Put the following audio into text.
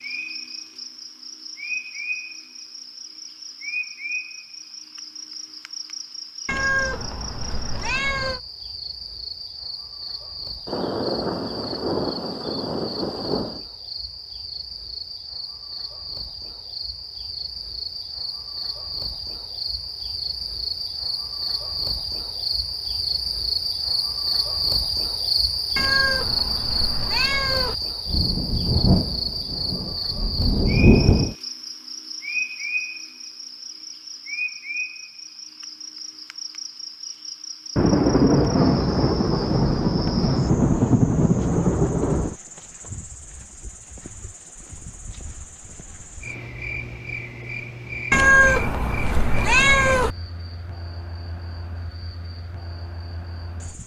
(no speech)